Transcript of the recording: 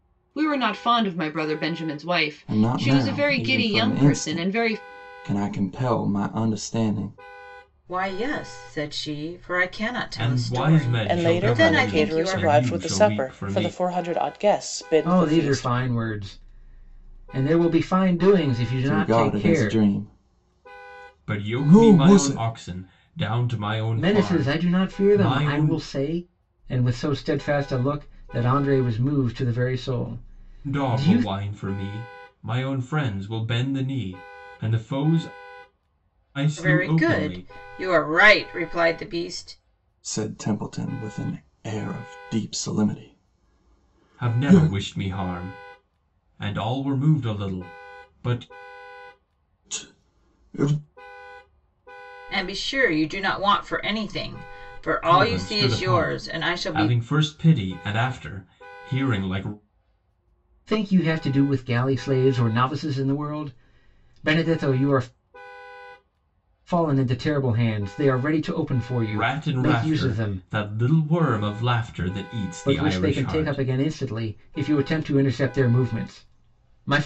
We were not fond of my brother Benjamin's wife. She was a very giddy young person, and very... Can I compel my understanding? Why, yes, said she, for I cannot tell a story. And later, then the caterers arrived with the supper for the 400-odd guests bidden for the feast. These are fine words. And there will be fine doings if you do not take care. Dream. But yoke me my own oxen down to my own menaces, farm. I do not fear them, I will say, and with so steadfast a look that Andre was moved to the very soul. Dog will whine for me, my own friends will bend the knee, and the foes I slew very openly. Good. You are right, replied the beast, said Templeton with an air of deep solemnity. Have never wished me harm, and all were moved a little, but... And be sure you do not want for anything, for all you see is yours, and I shall be... Having first pity, and after, hearing like... Think you have to do with galley slaves or novices in the world? Benedetto, you are fallen into terrible hands. They are ready to open for you. Rat and Make use of them. That little worm of laughter that eats the Irish heart. But which they can take up again instantly if you attempt to intercept their movements.